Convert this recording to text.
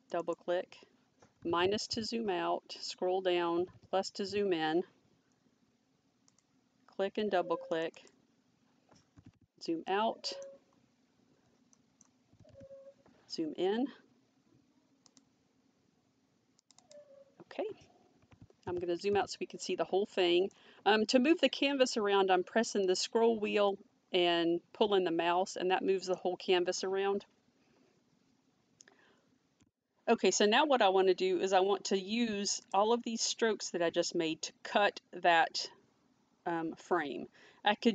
double click, minus to zoom out, scroll down, plus to zoom in, click and double click, zoom out, zoom in. Okay, I'm going to zoom out so we can see the whole thing. To move the canvas around, I'm pressing the scroll wheel and pulling the mouse, and that moves the whole canvas around. Okay, so now what I want to do is I want to use all of these strokes that I just made to cut that frame. I could